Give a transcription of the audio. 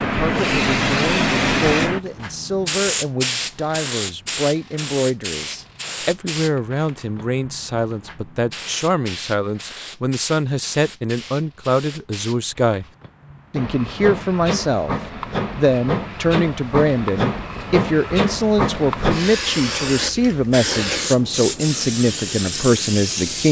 The carpet was adorned with gold and silver and with divers bright embroideries. Everywhere around him reigned silence, but that charming silence when the sun has set in an unclouded azure sky. And can hear for myself. Then, turning to Brandon, if your insolence will permit you to receive a message from so insignificant a person as the king